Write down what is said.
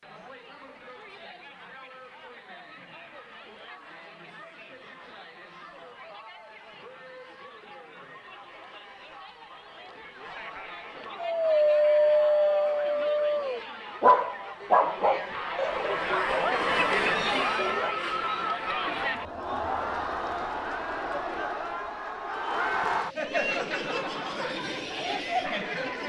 (no speech)